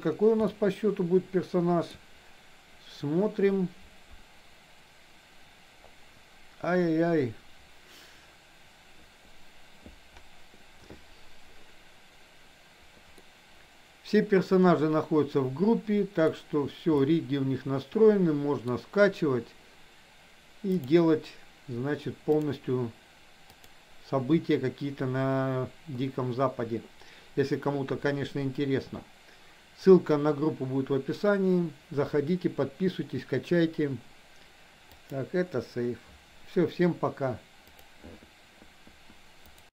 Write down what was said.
Какой у нас по счету будет персонаж? Смотрим. Ай-яй-яй. Все персонажи находятся в группе, так что все, риги у них настроены, можно скачивать и делать, значит, полностью события какие-то на Диком Западе. Если кому-то, конечно, интересно. Ссылка на группу будет в описании. Заходите, подписывайтесь, качайте. Так, это сейф. Все, всем пока.